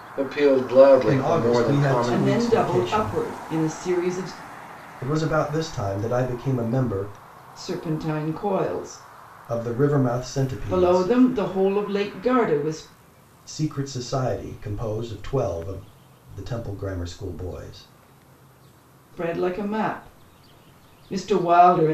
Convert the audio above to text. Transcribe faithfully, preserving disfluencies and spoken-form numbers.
appealed loudly for more than common. And then doubled upward in a series of... It was about this time that I became a member... Serpentine coils. Of the Rivermouth Centipedes. Below them, the whole of Lake Garda was... Secret society composed of twelve of the Temple Grammar School boys. Spread like a map. Mister Wilder